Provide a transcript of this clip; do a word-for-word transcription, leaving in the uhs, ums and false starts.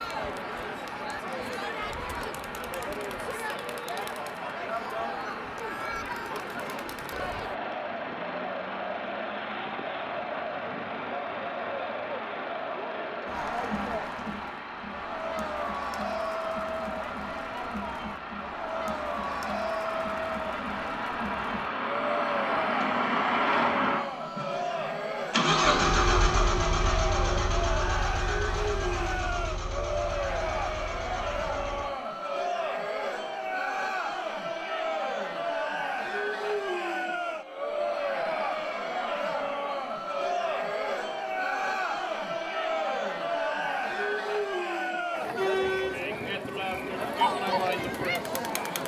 (no speech)